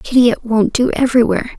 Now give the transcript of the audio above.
Idiot won't do everywhere.